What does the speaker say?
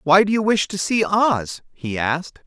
"Why do you wish to see Oz?" he asked.